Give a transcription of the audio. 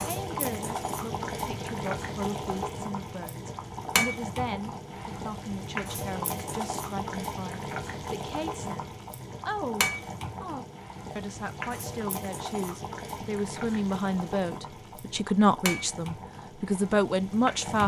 Anger looked at the picture book full of beasts and birds, and it was then, the clock in the church carol was just striking 5, that Kate said, "Oh!" Gerda sat quite still without shoes. They were swimming behind the boat, but she could not reach them, because the boat went much faster